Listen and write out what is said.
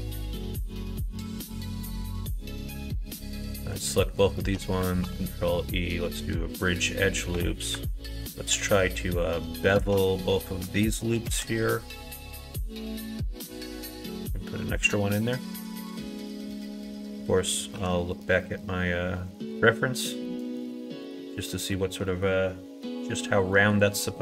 Select both of these ones, Control E, let's do a bridge edge loops. Let's try to bevel both of these loops here. And put an extra one in there. Of course, I'll look back at my reference just to see what sort of, just how round that's supposed to be.